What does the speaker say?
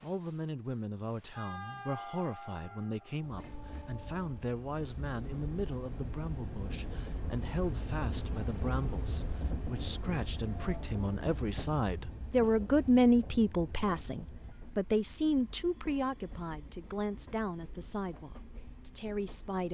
All the men and women of our town were horrified when they came up and found their wise man in the middle of the bramble bush and held fast by the brambles, which scratched and pricked him on every side. There were a good many people passing, but they seemed too preoccupied to glance down at the sidewalk. Terry spied